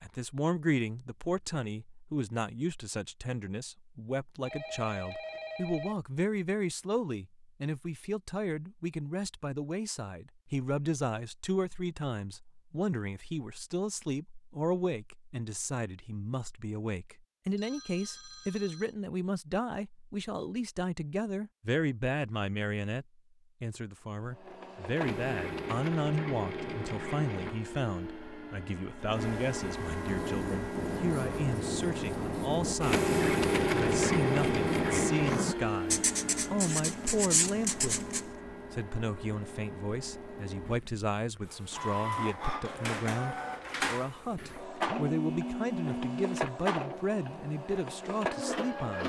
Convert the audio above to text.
At this warm greeting, the poor tunny, who was not used to such tenderness, wept like a child. "We will walk very, very slowly, and if we feel tired, we can rest by the wayside." He rubbed his eyes 2 or 3 times, wondering if he were still asleep or awake, and decided he must be awake. "And in any case, if it is written that we must die, we shall at least die together." "Very bad, my marionette," answered the farmer. "Very bad." On and on he walked until finally he found, I give you 1,000 guesses, my dear children. Here I am searching on all sides, and I see nothing but sea and sky. "Oh, my poor lamp-wick," said Pinocchio in a faint voice, as he wiped his eyes with some straw he had picked up from the ground. "Or a hut, where they will be kind enough to give us a bite of bread and a bit of straw to sleep on."